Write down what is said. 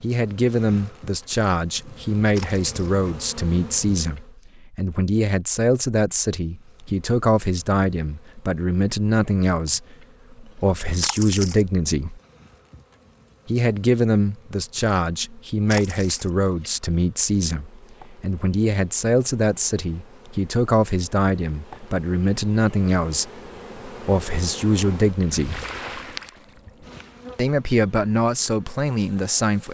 he had given them this charge, he made haste to Rhodes to meet Caesar. And when he had sailed to that city, he took off his diadem, but remitted nothing else of his usual dignity. He had given them this charge, he made haste to Rhodes to meet Caesar. And when he had sailed to that city, he took off his diadem, but remitted nothing else of his usual dignity. They appear but not so plainly in the sign for